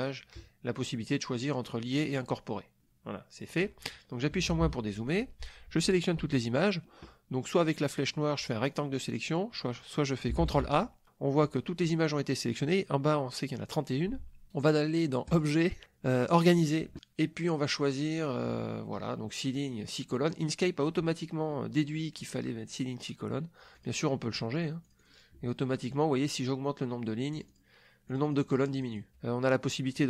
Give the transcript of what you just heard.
la possibilité de choisir entre lier et incorporer. Voilà, c'est fait. Donc j'appuie sur moins pour dézoomer, je sélectionne toutes les images, donc soit avec la flèche noire je fais un rectangle de sélection, soit je fais CTRL A, on voit que toutes les images ont été sélectionnées, en bas on sait qu'il y en a 31, on va aller dans Objet, Organiser, et puis on va choisir, voilà, donc 6 lignes, 6 colonnes. Inkscape a automatiquement déduit qu'il fallait mettre 6 lignes, 6 colonnes, bien sûr on peut le changer, hein. Et automatiquement, vous voyez, si j'augmente le nombre de lignes, le nombre de colonnes diminue. On a la possibilité